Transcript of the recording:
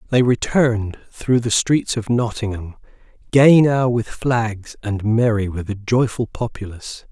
They returned through the streets of Nottingham, gay now with flags and merry with a joyful populace.